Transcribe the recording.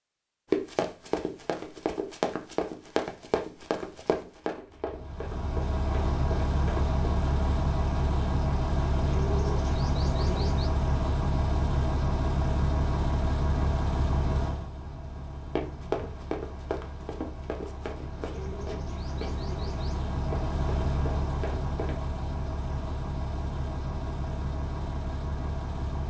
(no speech)